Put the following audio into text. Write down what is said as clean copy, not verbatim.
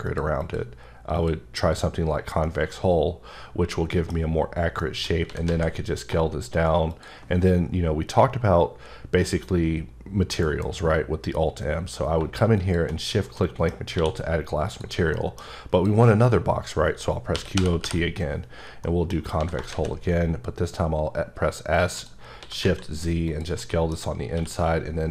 grid around it, I would try something like convex hull, which will give me a more accurate shape, and then I could just scale this down. And then, you know, we talked about basically materials, right, with the Alt-M. So I would come in here and shift click blank material to add a glass material, but we want another box, right? So I'll press QOT again, and we'll do convex hull again, but this time I'll press S, Shift Z, and just scale this on the inside, and then